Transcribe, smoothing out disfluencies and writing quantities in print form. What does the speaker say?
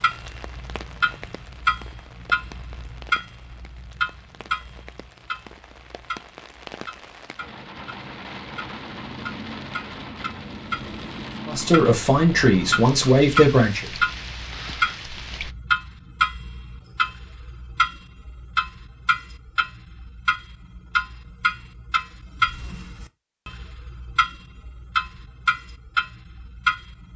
A cluster of fine trees once waved their branches.